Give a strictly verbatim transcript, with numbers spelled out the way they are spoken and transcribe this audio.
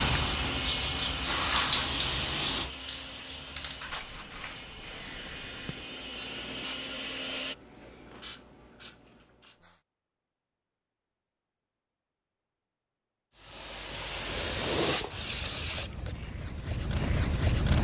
(no speech)